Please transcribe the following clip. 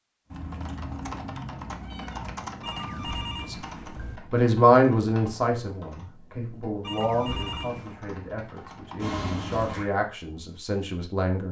But his mind was an incisive one, capable of long and concentrated efforts which ended in sharp reactions of sensuous languor.